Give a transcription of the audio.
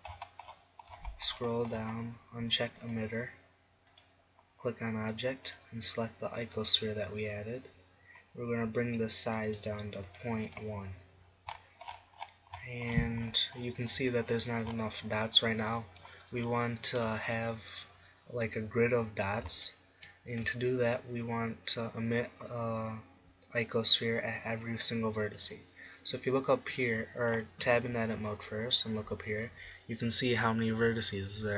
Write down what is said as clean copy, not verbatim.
Scroll down, uncheck emitter, click on object, and select the icosphere that we added. We're going to bring the size down to 0.1. And you can see that there's not enough dots right now. We want to have like a grid of dots, and to do that we want to emit icosphere at every single vertex. So if you look up here, or tab in edit mode first and look up here, you can see how many vertices there are.